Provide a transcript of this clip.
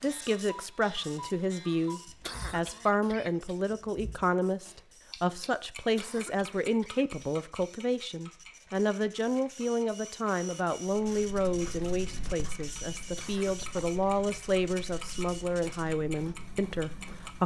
This gives expression to his views as farmer and political economist of such places as were incapable of cultivation, and of the general feeling of the time about lonely roads and waste places as the fields for the lawless labors of smuggler and highwayman. Enter